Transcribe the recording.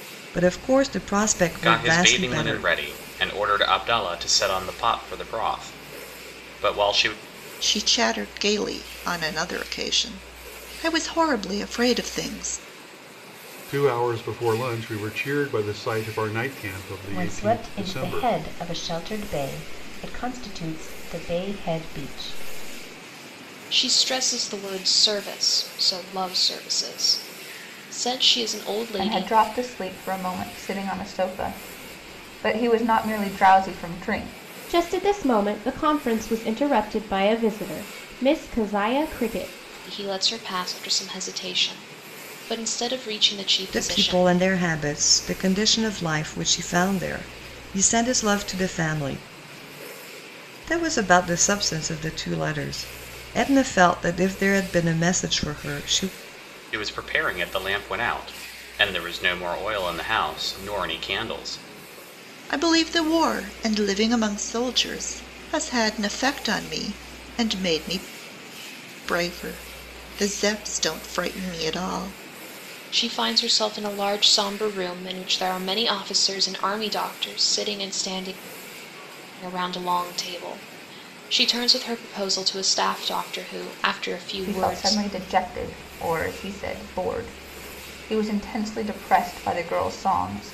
But of course the prospect was vastly better. Got his bathing linen ready, and ordered Abdallah to set on the pot for the broth. But while she chattered gaily on another occasion. I was horribly afraid of things. 2 hours before lunch, we were cheered by the sight of our night camp of the 18th December. When swept into the head of a sheltered bay, it constitutes the Bay Head Beach. She stresses the word service, so loves services. Said she is an old lady. And had dropped asleep for a moment, sitting on a sofa. But he was not merely drowsy from drink. Just at this moment, the conference was interrupted by a visitor, Miss Keziah Cricket. He lets her pass after some hesitation. But instead of reaching the chief physician, the people and their habits, the condition of life which he found there, he sent his love to the family. That was about the substance of the 2 letters. Edna felt that if there had been a message for her, she was preparing it. The lamp went out, and there was no more oil in the house, nor any candles. I believe the war and living among soldiers has had an effect on me and made me braver. The Zepps don't frighten me at all. She finds herself in a large somber room in which there are many officers and army doctors sitting and standing around a long table. She turns with her proposal to a staff doctor who, after a few words... He felt suddenly dejected, or, as he said, bored. He was intensely depressed by the girl's songs,